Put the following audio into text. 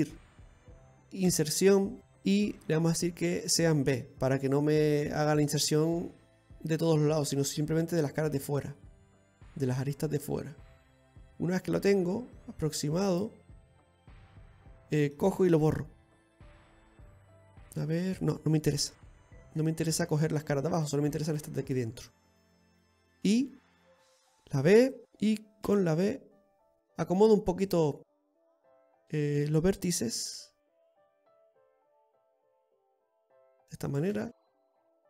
inserción y le vamos a decir que sean B, para que no me haga la inserción de todos los lados, sino simplemente de las caras de fuera, de las aristas de fuera. Una vez que lo tengo aproximado, cojo y lo borro. A ver, no me interesa. No me interesa coger las caras de abajo, solo me interesan estas de aquí dentro. Y la B, y con la B acomodo un poquito los vértices. De esta manera.